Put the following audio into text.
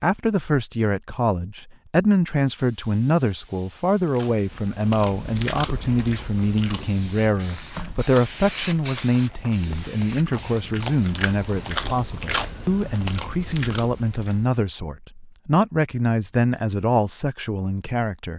After the first year at college, Edmund transferred to another school farther away from MO, and the opportunities for meeting became rarer, but their affection was maintained, and the intercourse resumed whenever it was possible. And increasing development of another sort, not recognized then as at all sexual in character.